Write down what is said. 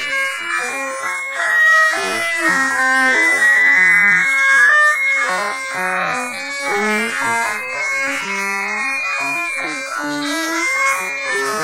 (no speech)